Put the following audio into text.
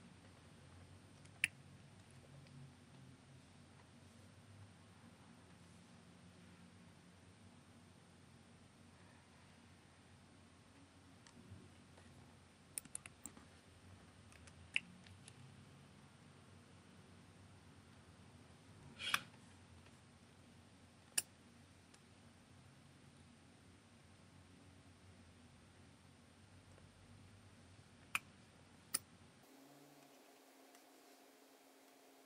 (no speech)